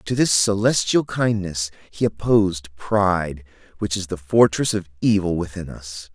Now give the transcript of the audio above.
To this celestial kindness he opposed pride, which is the fortress of evil within us.